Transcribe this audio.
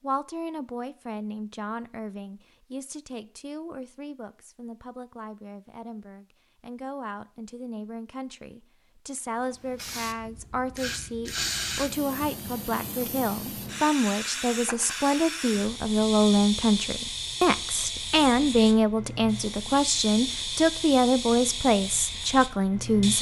Walter and a boyfriend named John Irving used to take 2 or 3 books from the public library of Edinburgh and go out into the neighboring country, to Salisbury Crags, Arthur's Seat, or to a height called Blackford Hill, from which there was a splendid view of the lowland country. Next, Anne, being able to answer the question, took the other boy's place, chuckling to himself.